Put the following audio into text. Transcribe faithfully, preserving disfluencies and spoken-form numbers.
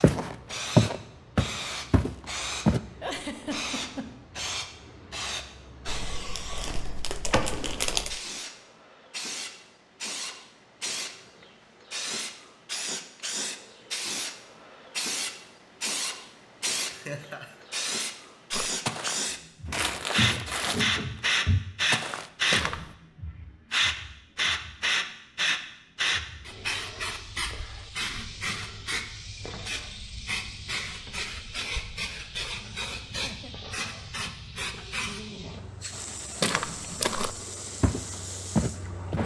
(no speech)